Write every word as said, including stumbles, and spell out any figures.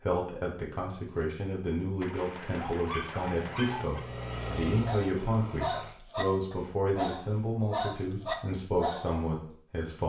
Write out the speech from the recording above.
held at the consecration of the newly built Temple of the Sun at Cusco. The Inca Yupanqui rose before the assembled multitude and spoke somewhat as follows.